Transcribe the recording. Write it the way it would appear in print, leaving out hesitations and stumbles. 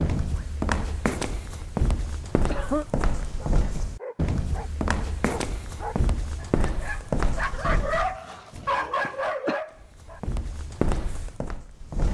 (no speech)